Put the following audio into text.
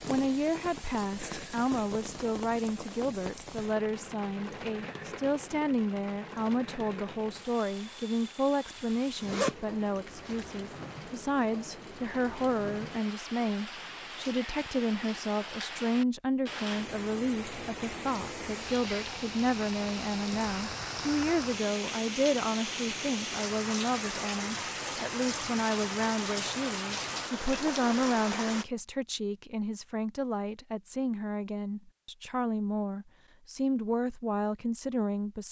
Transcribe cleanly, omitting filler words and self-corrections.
When a year had passed, Alma was still writing to Gilbert the letters signed A. Still standing there, Alma told the whole story, giving full explanations but no excuses. Besides, to her horror and dismay, she detected in herself a strange undercurrent of relief at the thought that Gilbert could never marry Anna now. 2 years ago I did honestly think I was in love with Anna, at least when I was round where she was. He put his arm around her and kissed her cheek in his frank delight at seeing her again. Charlie Moore seemed worth while considering